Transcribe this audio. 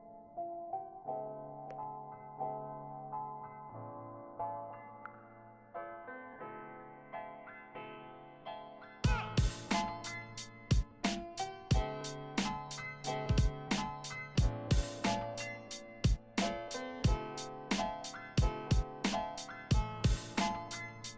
(no speech)